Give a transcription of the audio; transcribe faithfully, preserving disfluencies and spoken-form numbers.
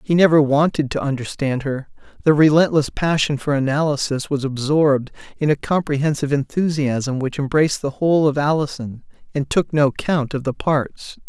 He never wanted to understand her. The relentless passion for analysis was absorbed in a comprehensive enthusiasm which embraced the whole of Allison and took no count of the parts.